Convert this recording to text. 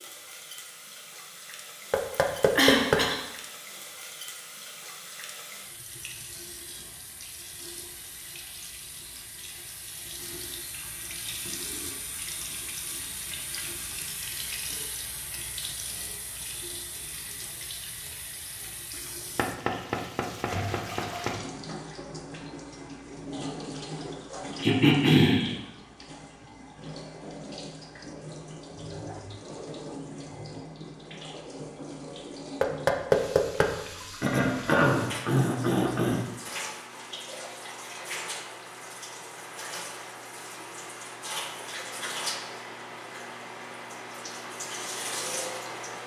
(no speech)